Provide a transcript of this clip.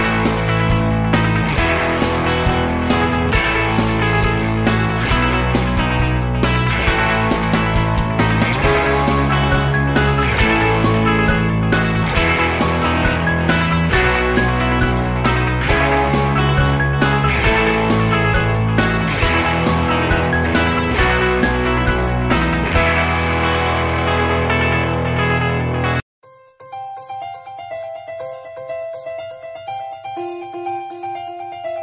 (no speech)